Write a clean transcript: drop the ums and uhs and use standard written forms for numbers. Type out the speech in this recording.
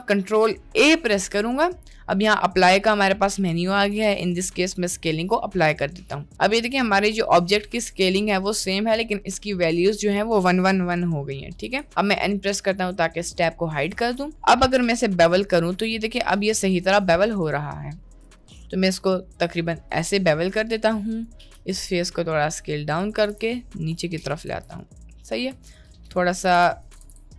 Ctrl A press करूंगा। अब यहाँ अप्लाई का हमारे पास मेन्यू आ गया है। इन दिस केस मैं स्केलिंग को अप्लाई कर देता हूँ। अब ये देखिए हमारी जो ऑब्जेक्ट की स्केलिंग है वो सेम है, लेकिन इसकी वैल्यूज जो है वो 111 हो गई हैं। ठीक है, अब मैं N प्रेस करता हूँ ताकि इस टैब को हाइड कर दूं। अब अगर मैं इसे बेवल करूँ तो ये देखिए अब ये सही तरह बेवल हो रहा है। तो मैं इसको तकरीबन ऐसे बेवल कर देता हूँ। इस फेस को थोड़ा स्केल डाउन करके नीचे की तरफ ले आता हूँ। सही है, थोड़ा सा